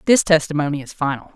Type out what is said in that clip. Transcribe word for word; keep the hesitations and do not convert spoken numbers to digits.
This testimony is final.